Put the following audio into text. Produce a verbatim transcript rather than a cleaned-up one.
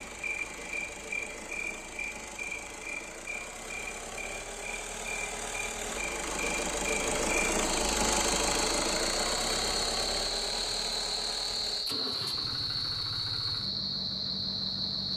(no speech)